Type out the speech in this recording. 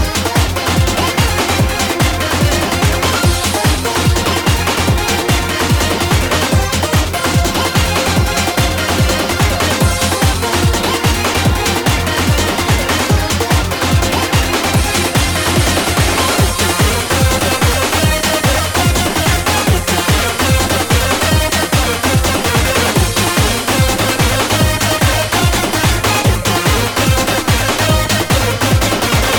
(no speech)